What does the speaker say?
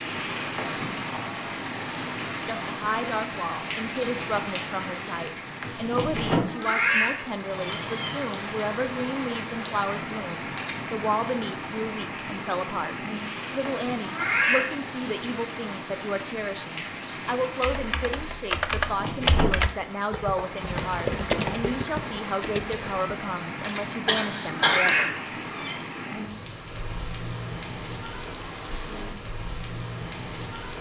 The high dark wall indicated roughness from her sight, and over these she watched most tenderly, for soon, wherever green leaves and flowers bloomed, the wall beneath grew weak and fell apart. "Little Annie, look and see the evil things that you are cherishing. I will clothe in fitting shapes the thoughts and feelings that now dwell within your heart, and you shall see how great their power becomes unless you banish them forever."